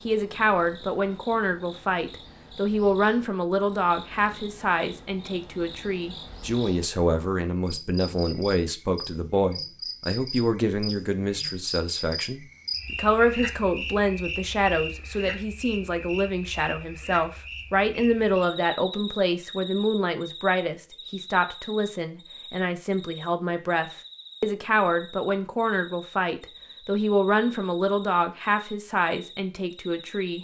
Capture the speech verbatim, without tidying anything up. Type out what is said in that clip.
He is a coward, but when cornered will fight, though he will run from a little dog half his size and take to a tree." Julius, however, in a most benevolent way, spoke to the boy. "I hope you are giving your good mistress satisfaction?" The color of his coat blends with the shadows so that he seems like a living shadow himself. Right in the middle of that open place where the moonlight was brightest he stopped to listen, and I simply held my breath. He is a coward, but when cornered will fight, though he will run from a little dog half his size and take to a tree.